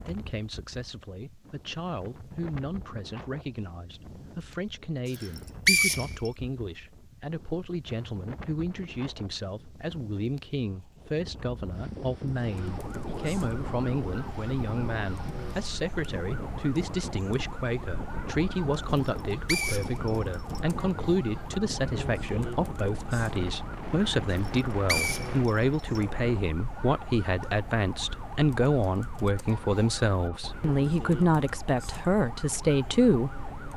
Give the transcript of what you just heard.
Then came successively a child whom none present recognised, a French-Canadian who could not talk English, and a portly gentleman who introduced himself as William King, 1st Governor of Maine. He came over from England when a young man. As secretary to this distinguished Quaker, treaty was conducted with perfect order, and concluded to the satisfaction of both parties. Most of them did well, and were able to repay him what he had advanced, and go on working for themselves. Only he could not expect her to stay too,